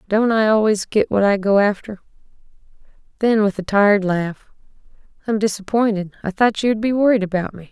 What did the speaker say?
Don't I always get what I go after?" Then with a tired laugh, "I'm disappointed. I thought you'd be worried about me."